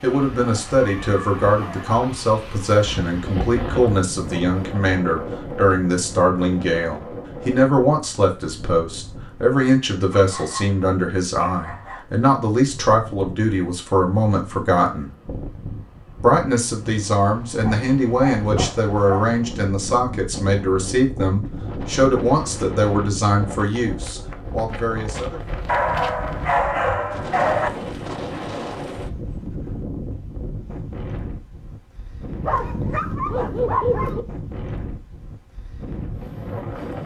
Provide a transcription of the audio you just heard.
It would have been a study to have regarded the calm self-possession and complete coolness of the young commander during this startling gale. He never once left his post. Every inch of the vessel seemed under his eye, and not the least trifle of duty was for a moment forgotten. Brightness of these arms, and the handy way in which they were arranged in the sockets made to receive them, showed at once that they were designed for use, while various other...